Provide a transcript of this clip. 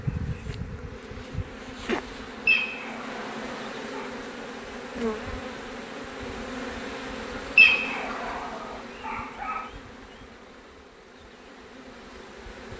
(no speech)